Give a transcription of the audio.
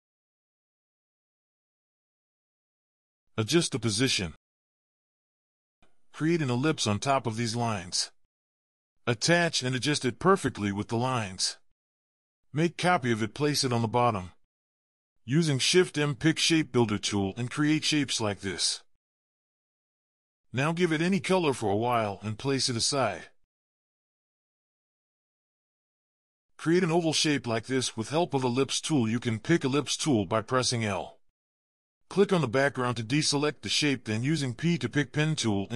Adjust the position. Create an ellipse on top of these lines. Attach and adjust it perfectly with the lines. Make copy of it, place it on the bottom. Using Shift-M, pick Shape Builder tool and create shapes like this. Now give it any color for a while and place it aside. Create an oval shape like this with help of Ellipse tool. You can pick Ellipse tool by pressing L. Click on the background to deselect the shape, then using P to pick Pen tool